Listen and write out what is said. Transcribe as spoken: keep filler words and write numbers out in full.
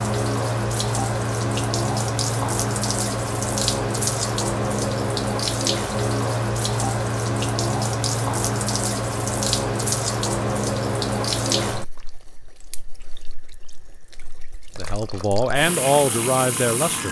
The help of all, and all derive their luster